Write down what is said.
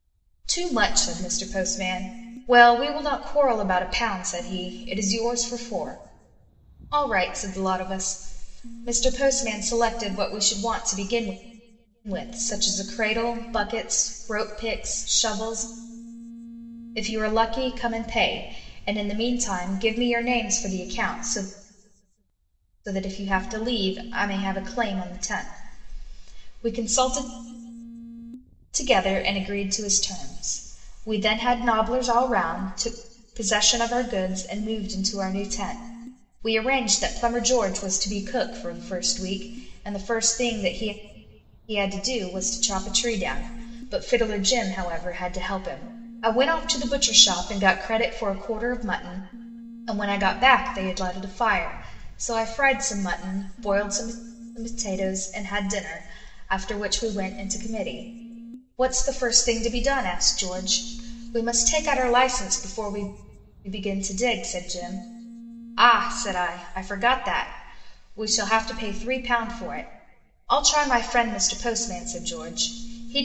"Too much," said Mr. Postman. "Well, we will not quarrel about £1," said he. "It is yours for 4." "All right," said the lot of us. Mr. Postman selected what we should want to begin with, such as a cradle, buckets, rope picks, shovels. "If you are lucky, come and pay, and in the meantime give me your names for the account, so that if you have to leave, I may have a claim on the tent." We consulted together and agreed to his terms. We then had nobblers all round, took possession of our goods, and moved into our new tent. We arranged that Plumber George was to be cook for the first week, and the first thing that he had to do was to chop a tree down, but Fiddler Jim, however, had to help him. I went off to the butcher shop and got credit for a quarter of mutton, and when I got back they had lighted a fire, so I fried some mutton, boiled some potatoes, and had dinner, after which we went into committee. "What's the first thing to be done?" asked George. "We must take out our license before we begin to dig," said Jim. "Ah," said I forgot that. We shall have to pay £3 for it." "I'll try my friend Mr. Postman," said George.